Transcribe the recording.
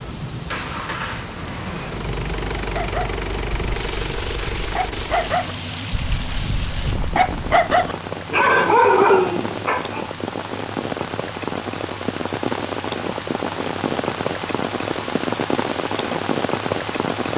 (no speech)